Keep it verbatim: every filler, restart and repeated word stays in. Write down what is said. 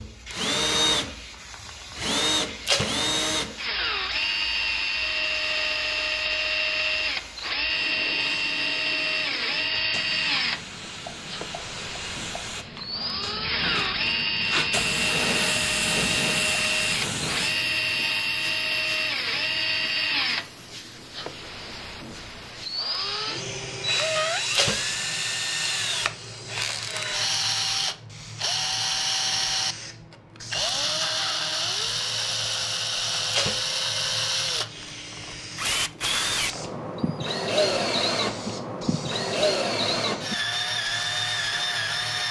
(no speech)